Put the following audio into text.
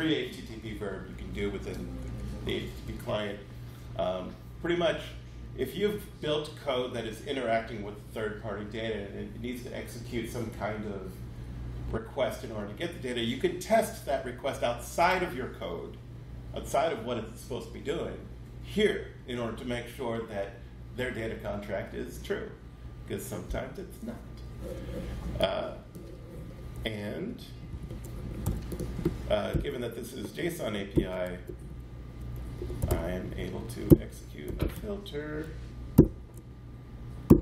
Every HTTP verb you can do within the HTTP client. Pretty much, if you've built code that is interacting with third-party data and it needs to execute some kind of request in order to get the data, you can test that request outside of your code, outside of what it's supposed to be doing, here, in order to make sure that their data contract is true, because sometimes it's not. Given that this is JSON API, I am able to execute a filter